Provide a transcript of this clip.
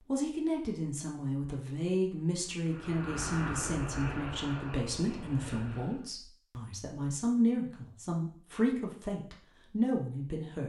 Was he connected in some way with the vague mystery Kennedy seemed to sense in connection with the basement and the film vaults? That by some miracle, some freak of fate, no one had been hurt